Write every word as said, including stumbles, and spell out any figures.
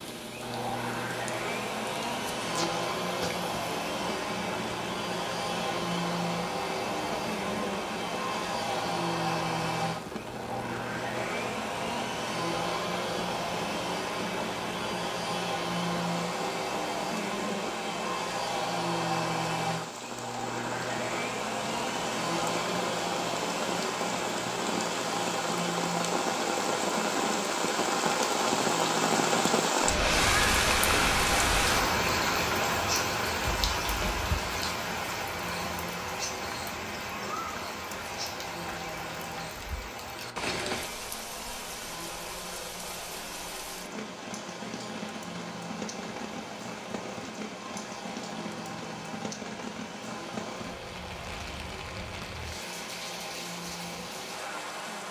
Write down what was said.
(no speech)